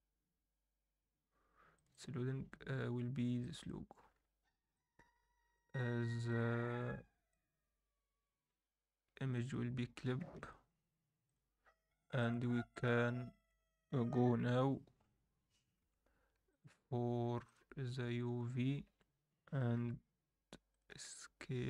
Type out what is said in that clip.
the loading will be this logo. The image will be clip, and we can go now for the UV and scale